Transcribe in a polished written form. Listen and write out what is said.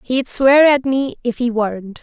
He'd swear at me if he weren't.